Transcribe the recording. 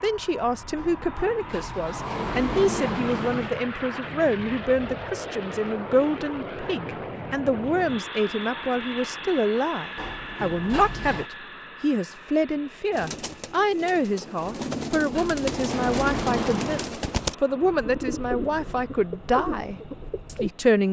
Then she asked him who Copernicus was, and he said he was one of the emperors of Rome who burned the Christians in a golden pig, and the worms ate him up while he was still alive. I will not have it. He has fled in fear. I know his heart. For a woman that is my wife I could live. For the woman that is my wife I could die." Turning